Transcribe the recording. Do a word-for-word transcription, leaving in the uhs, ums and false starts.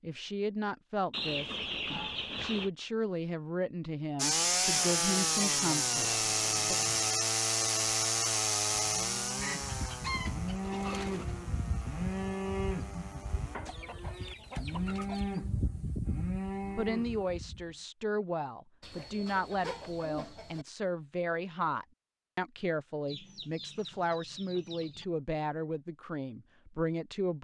If she had not felt this, she would surely have written to him to give him some comfort. Put in the oysters, stir well, but do not let it boil, and serve very hot. Out carefully, mix the flour smoothly to a batter with the cream. Bring it to a